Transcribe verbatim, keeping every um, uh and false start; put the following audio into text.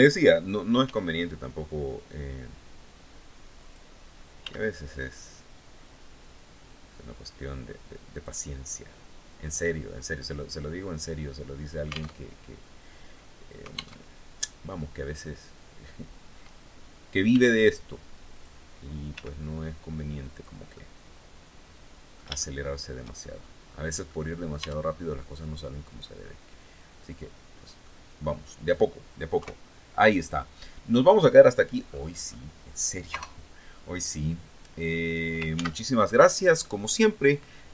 Decía, no, no es conveniente tampoco, eh, que a veces es una cuestión de, de, de paciencia. En serio, en serio, se lo, se lo digo en serio, se lo dice alguien que, que eh, vamos, que a veces, que vive de esto, y pues no es conveniente como que acelerarse demasiado. A veces por ir demasiado rápido las cosas no salen como se debe. Así que, pues, vamos, de a poco, de a poco. Ahí está. Nos vamos a quedar hasta aquí. Hoy sí, en serio. Hoy sí. Eh, muchísimas gracias, como siempre.